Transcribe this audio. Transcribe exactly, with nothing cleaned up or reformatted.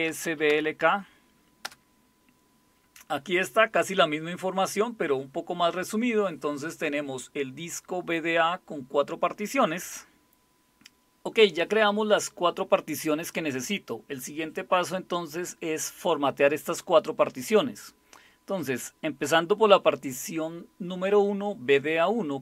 S B L K. Aquí está casi la misma información, pero un poco más resumido. Entonces tenemos el disco B D A con cuatro particiones. Ok, ya creamos las cuatro particiones que necesito. El siguiente paso entonces es formatear estas cuatro particiones. Entonces, empezando por la partición número uno, B D A uno,